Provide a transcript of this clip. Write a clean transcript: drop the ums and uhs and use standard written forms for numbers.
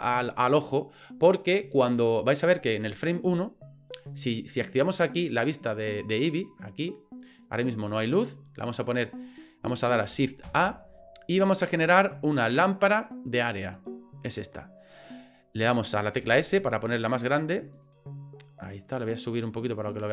al ojo, porque cuando vais a ver que en el frame 1, si activamos aquí la vista de Eevee, aquí, ahora mismo no hay luz, la vamos a poner, vamos a dar a Shift A y vamos a generar una lámpara de área. Es esta. Le damos a la tecla S para ponerla más grande. Ahí está, le voy a subir un poquito para que lo veáis.